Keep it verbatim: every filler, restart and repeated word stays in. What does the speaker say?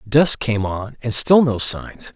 Dusk came on and still no signs.